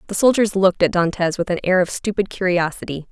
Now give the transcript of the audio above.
The soldiers looked at Dantes with an air of stupid curiosity.